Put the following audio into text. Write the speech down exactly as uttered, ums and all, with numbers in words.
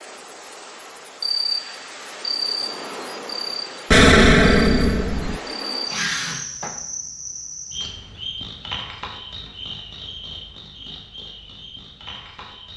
(no speech)